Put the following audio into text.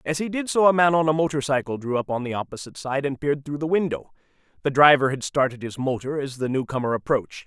As he did so, a man on a motorcycle drew up on the opposite side and peered through the window. The driver had started his motor as the newcomer approached.